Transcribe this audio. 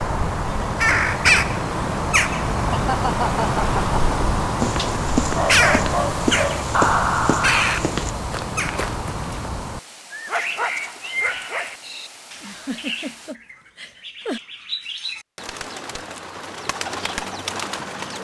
(no speech)